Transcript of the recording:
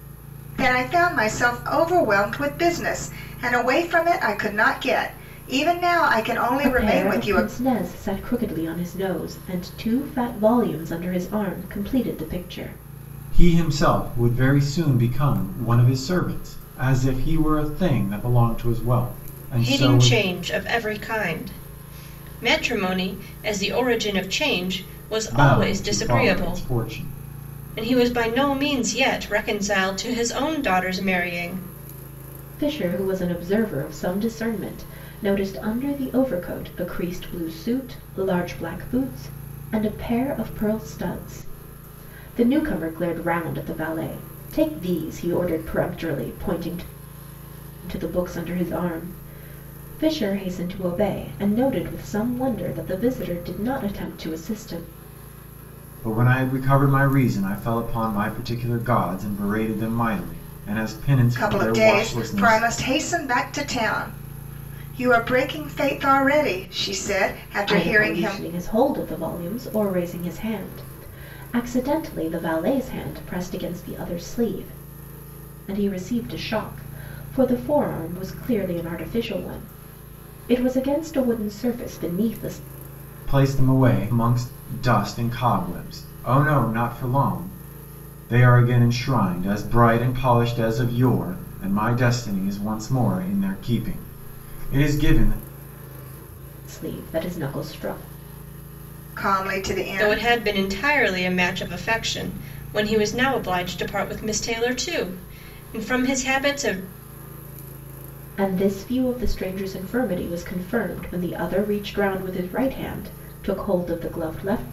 Then I found myself overwhelmed with business, and away from it I could not get. Even now I can only remain with you. Pince-Nez sat crookedly on his nose, and 2 fat volumes under his arm completed the picture. He himself would very soon become one of his servants, as if he were a thing that belonged to his wealth. And hating change of every kind. Matrimony, as the origin of change, was always disagreeable, and he was by no means yet reconciled to his own daughter's marrying. Fisher, who was an observer of some discernment, noticed under the overcoat a creased blue suit, large black boots, and a pair of pearl studs. The newcomer glared round at the valet. "Take these," he ordered peremptorily, pointing to the books under his arm. Fisher hastened to obey, and noted with some wonder that the visitor did not attempt to assist him. But when I had recovered my reason, I fell upon my particular gods and berated them mightily, and as penance for their washlessness... for I must hasten back to town. "You are breaking faith already," she said, after hearing him loosening his hold of the volumes or raising his hand. Accidentally, the valet's hand pressed against the other's sleeve, and he received a shock, for the forearm was clearly an artificial one. It was against a wooden surface beneath the... Place them away amongst dust and cobwebs. Oh no, not for long. They are again enshrined, as bright and polished as of yore, and my destiny is once more in their keeping. It is given sleeve that his knuckles struck calmly to the end. Though it had been entirely a match of affection, when he was now obliged to part with Miss Taylor too, and from his habits of... And this view of the stranger's infirmity was confirmed when the other reached round with his right hand, took hold of the gloved left